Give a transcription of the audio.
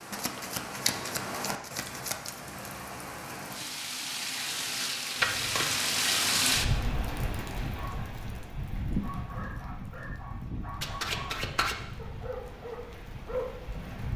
(no speech)